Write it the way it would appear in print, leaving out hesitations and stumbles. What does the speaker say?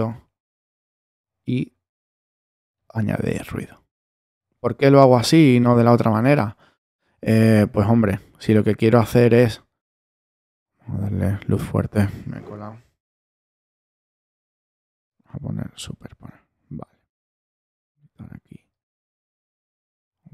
y añadir ruido. ¿Por qué lo hago así y no de la otra manera? Pues hombre, si lo que quiero hacer es... Vamos a darle luz fuerte, me he colado. Vamos a poner superponer. Vale. Aquí.